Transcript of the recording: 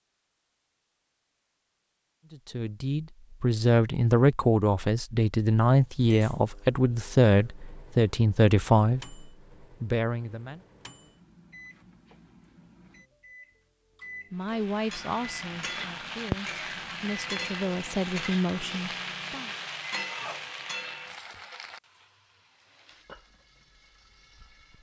The third deed, preserved in the Record Office, dated the 9th year of Edward III, 1335, bearing the man. My wife's also, I fear, Mr. Travilla said with emotion.